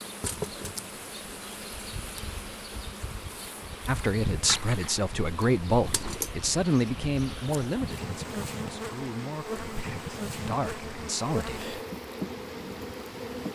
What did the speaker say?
After it had spread itself to a great bulk, it suddenly became more limited in its approaches, grew more compact, dark, and consolidated.